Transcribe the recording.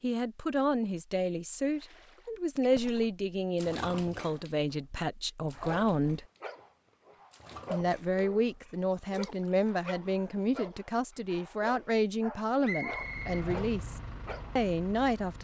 He had put on his daily suit and was leisurely digging in an uncultivated patch of ground. In that very week the Northampton member had been committed to custody for outraging Parliament and released. Night after